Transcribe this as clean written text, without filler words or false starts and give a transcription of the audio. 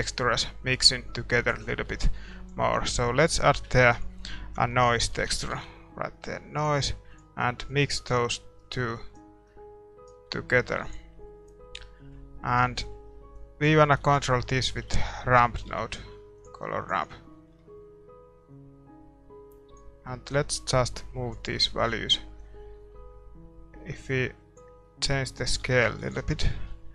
textures mixing together a little bit more. So let's add there a noise texture right there, noise, and mix those two together. And we wanna control this with ramp node, color ramp. And let's just move these values. If we change the scale a little bit,